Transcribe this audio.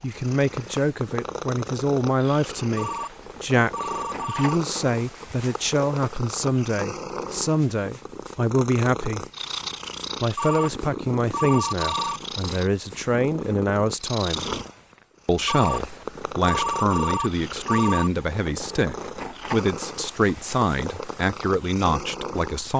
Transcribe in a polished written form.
You can make a joke of it when it is all my life to me. Jack, if you will say that it shall happen some day, I will be happy. My fellow is packing my things now, and there is a train in an hour's time. A shell, lashed firmly to the extreme end of a heavy stick, with its straight side accurately notched like a saw